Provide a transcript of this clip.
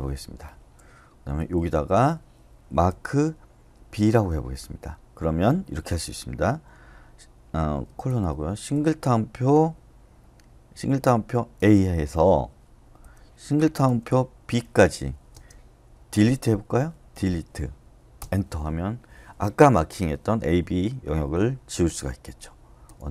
보겠습니다. 그 다음에 여기다가 마크 B라고 해보겠습니다. 그러면 이렇게 할 수 있습니다. 콜론하고요. 싱글타운표 A에서 싱글타운표 B까지 딜리트 해볼까요? 딜리트 엔터 하면 아까 마킹했던 AB 영역을 지울 수가 있겠죠.